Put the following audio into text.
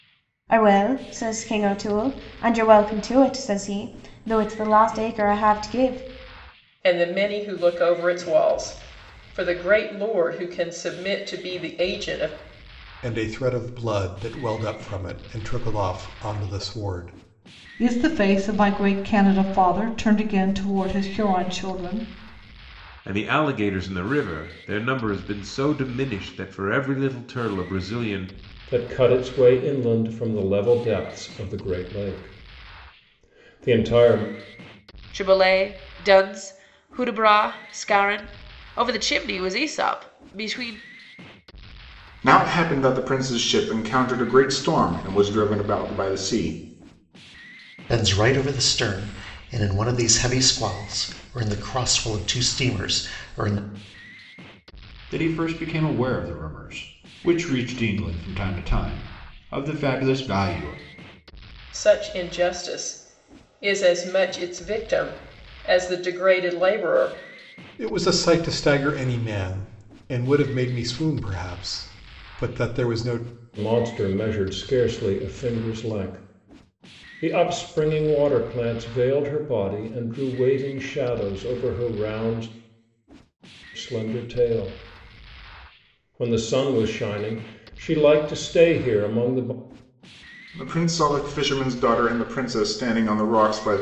"I will," says King O'Toole, "and you're welcome to it," says he, "though it's the last acre I have to give." And the many who look over its walls. For the great lord who can submit to be the agent of... And a thread of blood that welled up from it and trickled off onto the sward. "Is the face of my great Canada father turned again toward his Huron children?" And the alligators in the river, their number has been so diminished that for every little turtle a Brazilian that cut its way inland from the level depths of the Great Lake. The entire Triboulet, Duns, Hudibras, Scarron. Over the chimney was Aesop, between... Now it happened that the prince's ship encountered a great storm and was driven about by the sea. Bends right over the stern, and in one of these heavy squalls, or in the crossful of two steamers, or in the... That he first became aware of the rumors, which reached England from time to time, of the fabulous value of... Such injustice is as much its victim as the degraded laborer. It was a sight to stagger any man, and would have made me swoon perhaps, but that there was no... The monster measured scarcely a finger's length. The upspringing water plants veiled her body and drew waving shadows over her round, slender tail. When the sun was shining, she liked to stay here among the... The prince saw the fisherman's daughter and the princess standing on the rocks by the